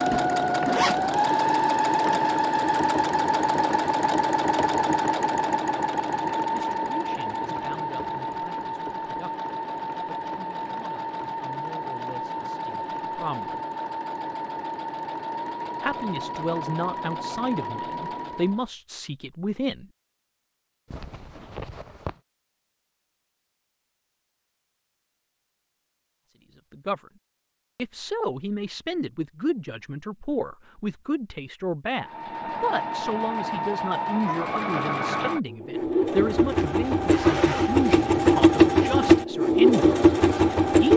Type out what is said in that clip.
Distribution is bound up in the factors of reproduction, but can be harmonized on more or less distinct parameters. Happiness dwells not outside of men, they must seek it within. Of the governed. If so, he may spend it with good judgment or poor, with good taste or bad. But so long as he does not injure others in the spending of it, there is much vagueness and confusion in talk of justice or injustice.